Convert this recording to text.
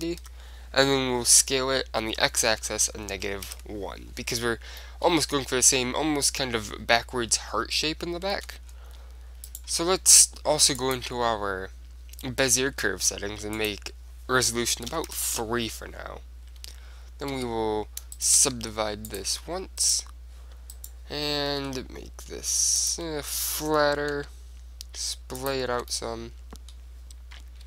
and then we'll scale it on the x-axis of -1, because we're almost going for the same, almost kind of backwards heart shape in the back. So let's also go into our Bezier curve settings and make resolution about 3 for now. Then we will subdivide this once and make this flatter, splay it out some.